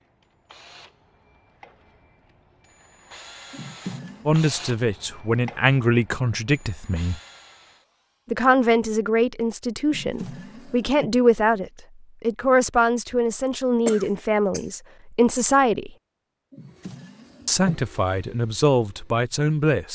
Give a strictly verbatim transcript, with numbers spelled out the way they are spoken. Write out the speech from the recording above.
Fondest of it when it angrily contradicteth me. The convent is a great institution. We can't do without it. It corresponds to an essential need in families, in society. Sanctified and absolved by its own bliss.